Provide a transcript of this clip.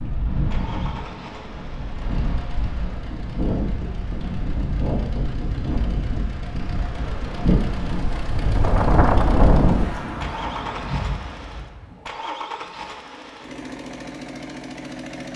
(no speech)